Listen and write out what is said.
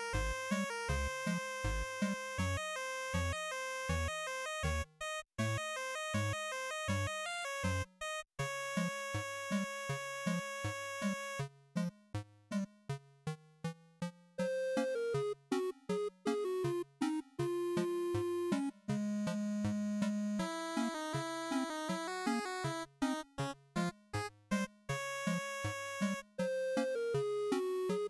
(no speech)